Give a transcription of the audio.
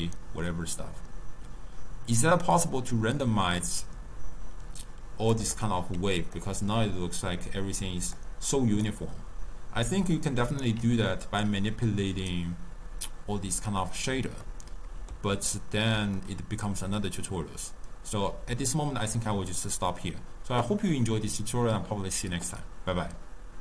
whatever stuff. Is that possible to randomize all this kind of wave? Because now it looks like everything is so uniform. I think you can definitely do that by manipulating all these kind of shader, but then it becomes another tutorials. So at this moment, I think I will just stop here. So I hope you enjoyed this tutorial, and probably see you next time. Bye bye.